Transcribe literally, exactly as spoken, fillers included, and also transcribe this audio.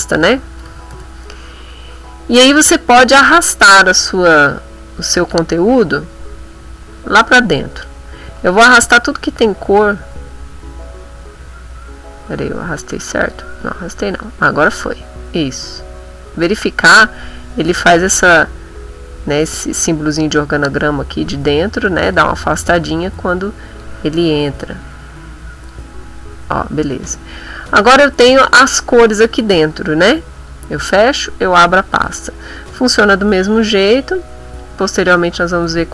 né? E aí você pode arrastar a sua, o seu conteúdo lá pra dentro. Eu vou arrastar tudo que tem cor. Peraí, eu arrastei certo? Não, arrastei não. Agora foi. Isso. Verificar, ele faz essa, né, esse símbolozinho de organograma aqui de dentro, né? Dá uma afastadinha quando ele entra. Ó, beleza. Agora eu tenho as cores aqui dentro, né? Eu fecho, eu abro a pasta. Funciona do mesmo jeito. Posteriormente nós vamos ver